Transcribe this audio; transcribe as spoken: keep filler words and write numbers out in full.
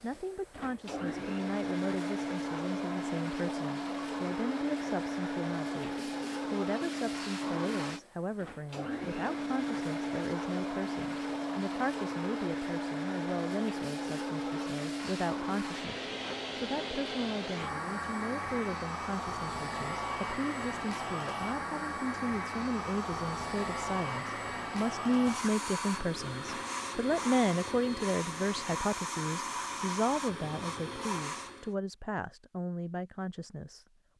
Nothing but consciousness can unite remote existences into the same person. The identity of substance will not be. For whatever substance there is, however frame, without consciousness there is no person. And the carcass may be a person, as well as any sort of substance we say, without consciousness. So that personal identity, reaching no further than consciousness reaches, a pre-existing spirit, not having continued so many ages in a state of silence, must needs make different persons. But let men, according to their diverse hypotheses, resolve of that as they please, to what is past only by consciousness.